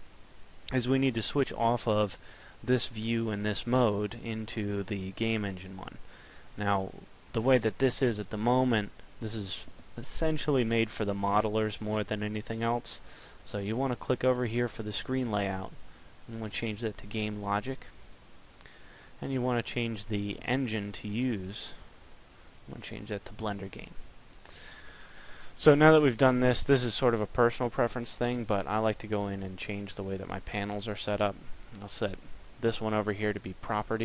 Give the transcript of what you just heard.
is we need to switch off of this view and this mode into the game engine one. Now, the way that this is at the moment, this is essentially made for the modelers more than anything else. So you want to click over here for the screen layout. You want to change that to game logic. And you want to change the engine to use. You want to change that to Blender Game. So now that we've done this, this is sort of a personal preference thing, but I like to go in and change the way that my panels are set up. I'll set this one over here to be property.